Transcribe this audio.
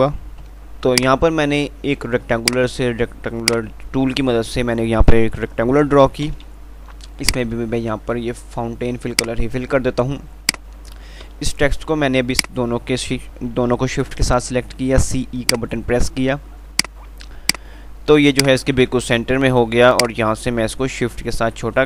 तो यहाँ पर मैंने एक रेक्टेंगुलर टूल की मदद से मैंने यहाँ पर एक रेक्टेंगुलर ड्रॉ की। इसमें भी मैं यहाँ पर ये फाउंटेन फिल कलर ही फिल कर देता हूँ। इस टेक्स्ट को मैंने अभी दोनों को शिफ्ट के साथ सिलेक्ट किया, CE का बटन प्रेस किया, तो ये जो है इसके बिल्कुल सेंटर में हो गया और यहाँ से मैं इसको शिफ्ट के साथ छोटा